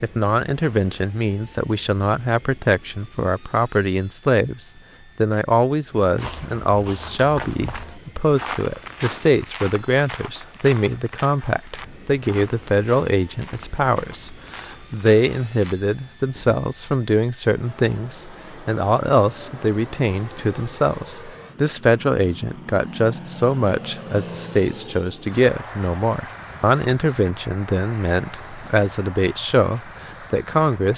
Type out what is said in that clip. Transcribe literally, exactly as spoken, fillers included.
If non-intervention means that we shall not have protection for our property in slaves, then I always was, and always shall be, opposed to it. The states were the grantors. They made the compact. They gave the federal agent its powers. They inhibited themselves from doing certain things, and all else they retained to themselves. This federal agent got just so much as the states chose to give, no more. Non-intervention then meant, as the debates show, that Congress